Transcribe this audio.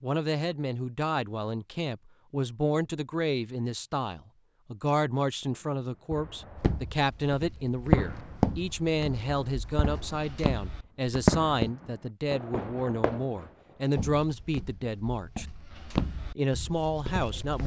One of the head men who died while in camp was borne to the grave in this style: a guard marched in front of the corpse, the cap tain of it in the rear. Each man held his gun up side down, as a sign that the dead would war no more, and the drums beat the dead march. In a small house not